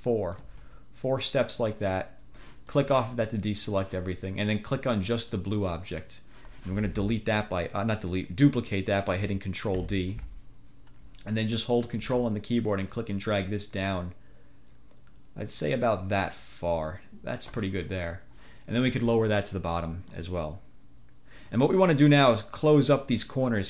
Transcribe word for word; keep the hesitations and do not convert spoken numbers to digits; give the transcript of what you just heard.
four. Four steps like that. Click off of that to deselect everything, and then click on just the blue object. And we're going to delete that by, uh, not delete, duplicate that by hitting Control D. And then just hold Control on the keyboard and click and drag this down. I'd say about that far. That's pretty good there. And then we could lower that to the bottom as well. And what we want to do now is close up these corners